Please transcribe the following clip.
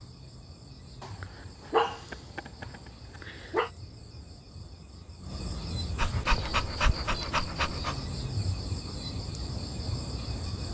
(no speech)